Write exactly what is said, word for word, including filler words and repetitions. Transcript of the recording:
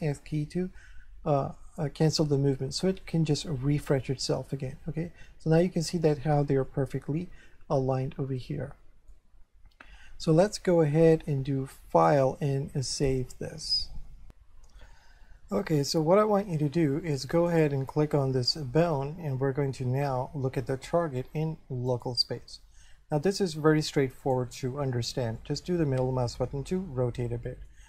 F key to uh, uh, cancel the movement, so it can just refresh itself again. Okay, so now you can see that how they are perfectly aligned over here. So let's go ahead and do file and save this. Okay, so what I want you to do is go ahead and click on this bone, and we're going to now look at the target in local space. Now this is very straightforward to understand. Just do the middle mouse button to rotate a bit.